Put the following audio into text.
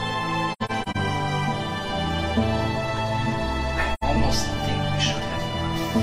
(no speech)